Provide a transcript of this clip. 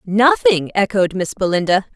"Nothing," echoed Miss Belinda.